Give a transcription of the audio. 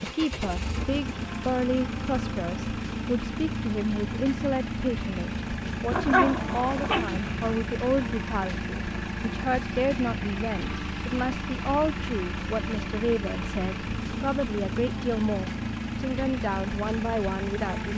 Keeper, big, burly, prosperous, would speak to him with insolent patronage, watching him all the time, or with the old brutality, which Hurst dared not resent. It must be all true what Mr. Raeburn said, probably a great deal more, putting them down one by one without remorse.